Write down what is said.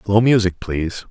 Slow music, please.